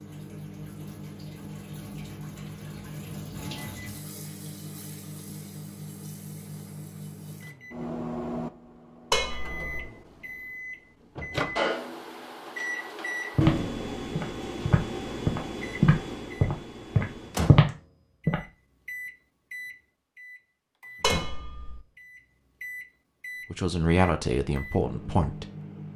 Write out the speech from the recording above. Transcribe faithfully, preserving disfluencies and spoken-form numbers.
Which was in reality the important point.